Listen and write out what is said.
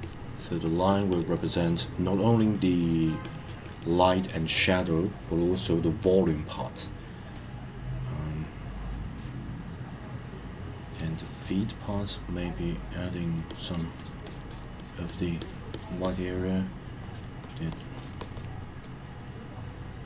So the line will represent not only the light and shadow, but also the volume part. And the feet part, maybe adding some of the white area that